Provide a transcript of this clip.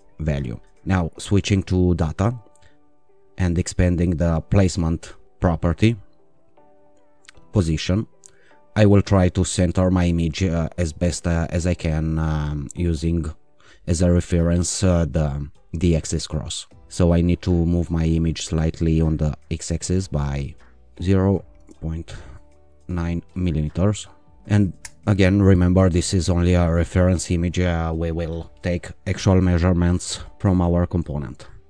value. Now switching to data and expanding the placement property, position, I will try to center my image as best as I can, using as a reference the axis cross. So I need to move my image slightly on the x-axis by 0.9 millimeters. And again, remember, this is only a reference image. We will take actual measurements from our component.